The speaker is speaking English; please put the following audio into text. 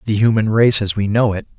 The human race as we know it